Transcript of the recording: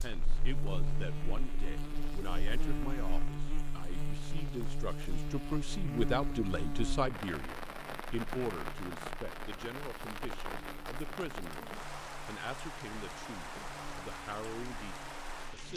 Hence, it was that one day, when I entered my office, I received instructions to proceed without delay to Siberia in order to inspect the general condition of the prisoners and ascertain the truth of the harrowing details.